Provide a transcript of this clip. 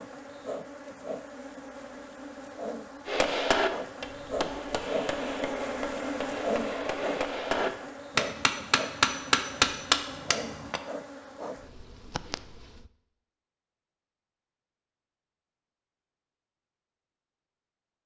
(no speech)